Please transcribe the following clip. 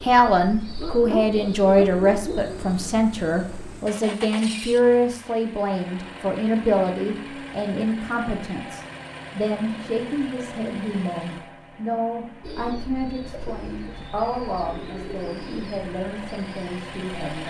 Helen, who had enjoyed a respite from censure, was again furiously blamed for inability and incompetence. Then, shaking his head, he moaned, "No, I can't explain," all along as though he had learned some things he had